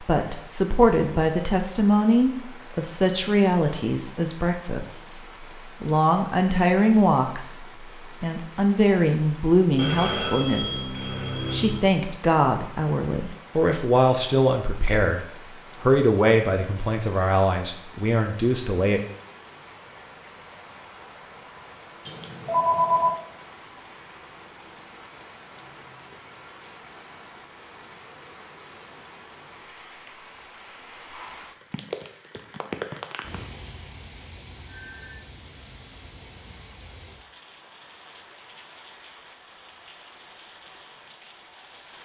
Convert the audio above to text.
but supported by the testimony of such realities as breakfasts, long untiring walks, and unvarying blooming healthfulness, she thanked God hourly. Or if, while still unprepared, hurried away by the complaints of our allies, we are induced to lay it.